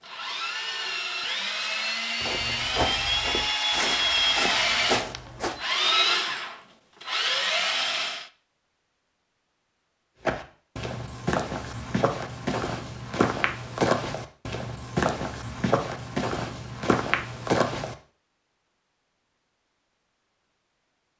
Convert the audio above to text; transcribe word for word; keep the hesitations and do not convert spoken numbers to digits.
(no speech)